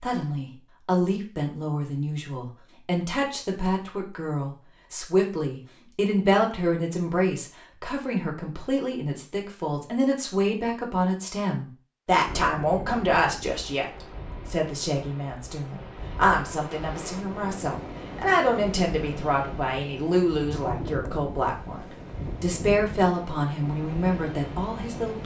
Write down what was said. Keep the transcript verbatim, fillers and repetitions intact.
Suddenly a leaf bent lower than usual, and touched the Patchwork Girl. Swiftly it enveloped her in its embrace, covering her completely in its thick folds, and then it swayed back upon its stem. "That time won't come to us just yet," said the Shaggy Man sternly. "I'm something of a singer myself, and I don't intend to be throttled by any Lulus like your coal black one." Despair fell upon him when he remembered that all his little